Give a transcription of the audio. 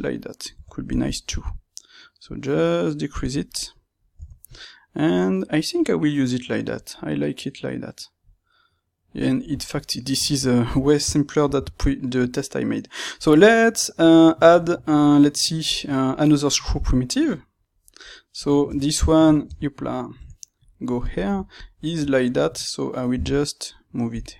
like that. Could be nice too. So just decrease it. And I think I will use it like that. I like it like that. And in fact, this is way simpler than the test I made. So let's add, let's see, another screw primitive. So this one, go here, is like that. So I will just move it